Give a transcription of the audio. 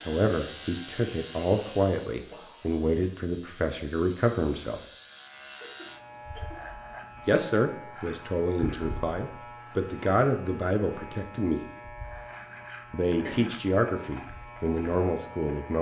However, he took it all quietly and waited for the professor to recover himself. "Yes, sir," was Tolian's reply, "but the God of the Bible protected me." They teach geography in the normal school of